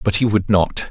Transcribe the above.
but he would not.